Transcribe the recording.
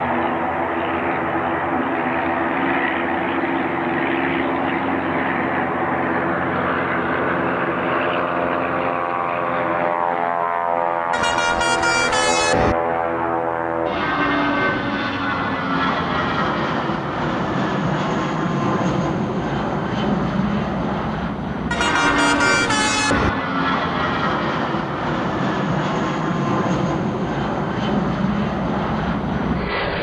(no speech)